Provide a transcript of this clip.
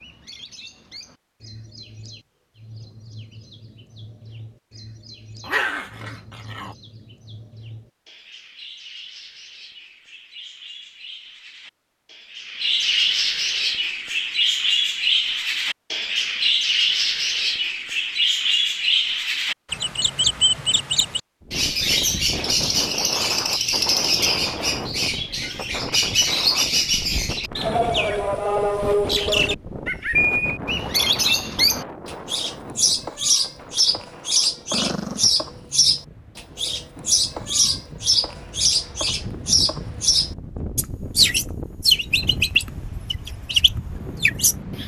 (no speech)